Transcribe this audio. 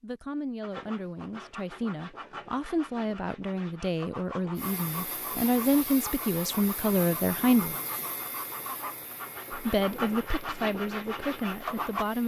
The common yellow underwings, Triphaena, often fly about during the day or early evening, and are then conspicuous from the color of their hindwings. Bed of the picked fibers of the coconut at the bottom